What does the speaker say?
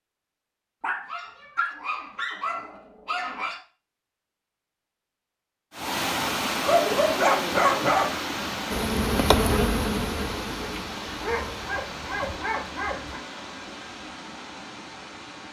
(no speech)